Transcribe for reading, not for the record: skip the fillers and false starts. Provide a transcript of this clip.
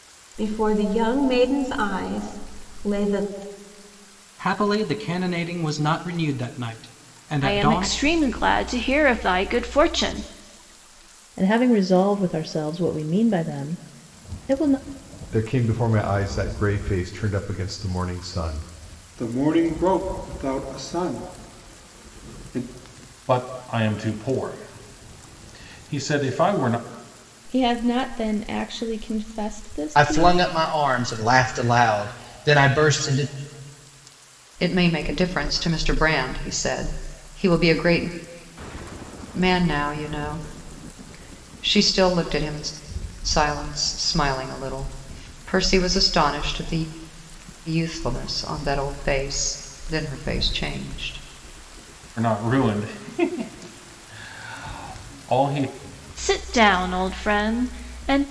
Before the young maiden's eyes lay the... Happily, the cannonading was not renewed that night, and at dawn... I am extremely glad to hear of thy good fortune. And having resolved with ourselves what we mean by them, it will not... There came before my eyes that gray face turned up against the morning sun. The morning broke without a sun. But I am too poor. He said if I were not... He has not then actually confessed this? I flung up my arms and laughed aloud. Then I burst into... It may make a difference to Mr. Brand, he said. He will be a great man now, you know. She still looked at him in silence, smiling a little. Percy was astonished at the youthfulness on that old face. Then her face changed. We're not ruined. Sit down, old friend, and